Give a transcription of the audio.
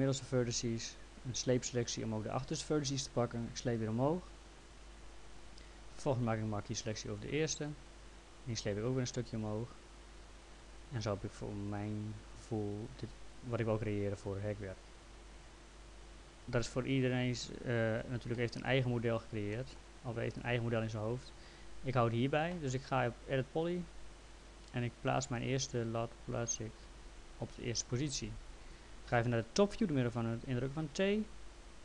middelste vertices, een sleepselectie om ook de achterste vertices te pakken. Ik sleep weer omhoog. Vervolgens maak ik een marquee selectie over de eerste. Die sleep ik ook weer een stukje omhoog. En zo heb ik voor mijn gevoel wat ik wil creëren voor hekwerk. Dat is voor iedereen natuurlijk heeft een eigen model gecreëerd. Of heeft een eigen model in zijn hoofd. Ik hou het hierbij, dus ik ga op Edit Poly. En ik plaats mijn eerste lat op de eerste positie. Ik ga even naar de top view door middel van het indrukken van T.